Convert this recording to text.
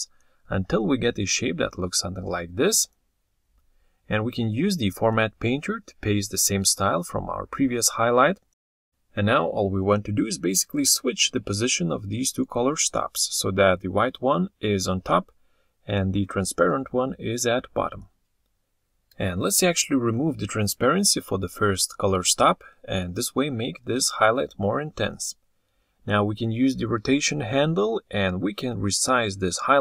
left until we get a shape that looks something like this. And we can use the Format Painter to paste the same style from our previous highlight. And now all we want to do is basically switch the position of these two color stops so that the white one is on top and the transparent one is at bottom. And let's actually remove the transparency for the first color stop and this way make this highlight more intense. Now we can use the rotation handle and we can resize this highlight